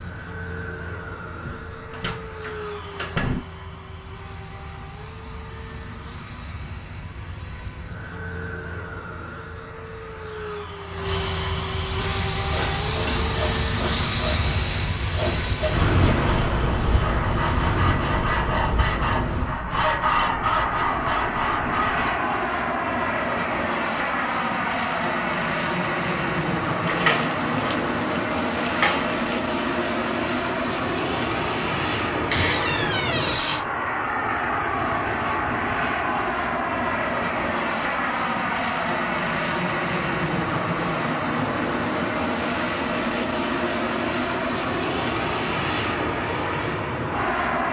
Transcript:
(no speech)